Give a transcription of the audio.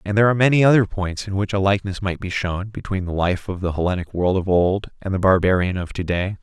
And there are many other points in which a likeness might be shown between the life of the Hellenic world of old and the barbarian of today.